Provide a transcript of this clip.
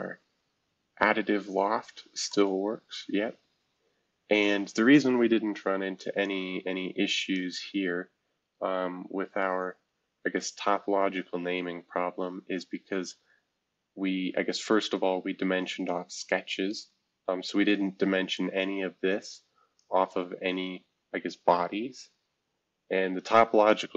additive loft still works yet. And the reason we didn't run into any issues here with our, I guess, topological naming problem is because we, I guess, first of all, we dimensioned off sketches. So we didn't dimension any of this off of any, I guess, bodies. And the topological